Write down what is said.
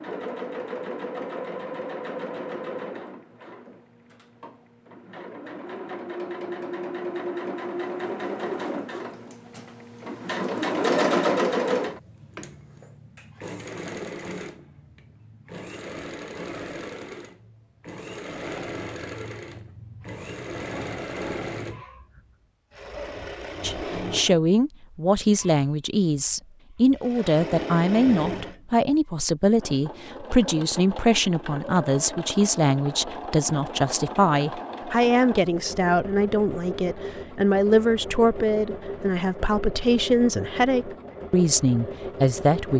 showing what his language is, in order that I may not, by any possibility, produce an impression upon others which his language does not justify. I am getting stout, and I don't like it, and my liver's torpid, and I have palpitations and headache. Reasoning as that which